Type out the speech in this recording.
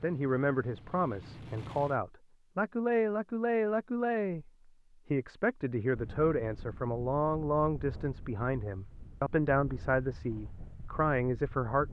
Then he remembered his promise and called out, "Laculay, laculay, laculay." He expected to hear the toad answer from a long, long distance behind him, up and down beside the sea, crying as if her heart